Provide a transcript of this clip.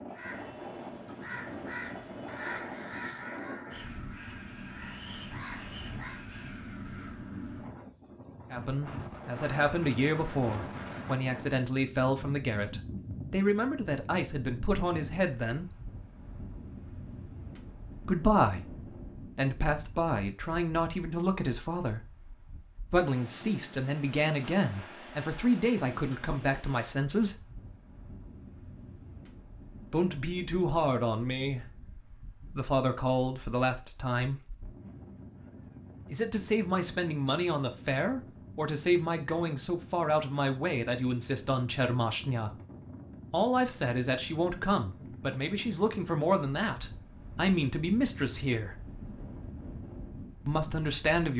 Happen as had happened a year before, when he accidentally fell from the garret. They remembered that ice had been put on his head then. "Goodbye," and passed by, trying not even to look at his father. Struggling ceased and then began again, and for 3 days I couldn't come back to my senses. "Don't be too hard on me," the father called for the last time. "Is it to save my spending money on the fair, or to save my going so far out of my way that you insist on Tchermashnya? All I've said is that she won't come, but maybe she's looking for more than that. I mean to be mistress here. You must understand of